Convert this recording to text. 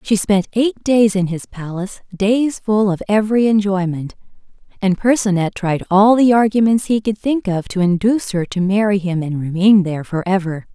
She spent 8 days in his palace, days full of every enjoyment. And Percinet tried all the arguments he could think of to induce her to marry him and remain there forever.